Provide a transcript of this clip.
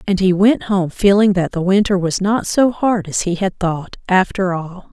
and he went home feeling that the winter was not so hard as he had thought, after all.